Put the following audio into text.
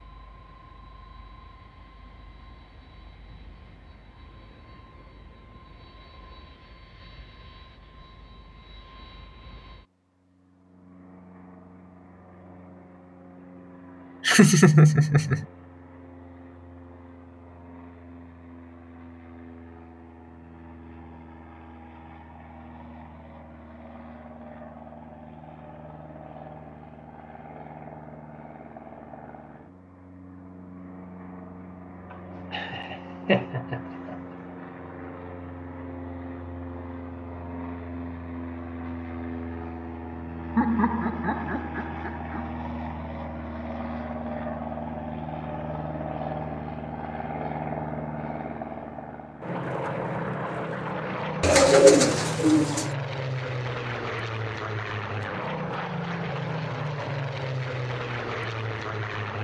(no speech)